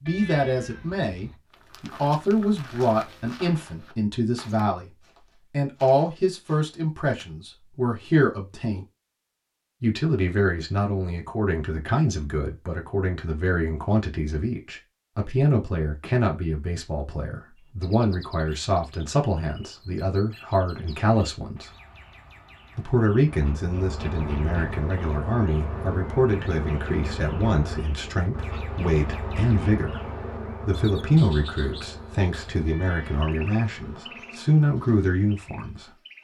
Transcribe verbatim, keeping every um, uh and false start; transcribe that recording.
Be that as it may, the author was brought an infant into this valley, and all his first impressions were here obtained. Utility varies not only according to the kinds of good, but according to the varying quantities of each. A piano player cannot be a baseball player. The one requires soft and supple hands, the other hard and callous ones. The Puerto Ricans enlisted in the American Regular Army are reported to have increased at once in strength, weight, and vigor. The Filipino recruits, thanks to the American Army rations, soon outgrew their uniforms.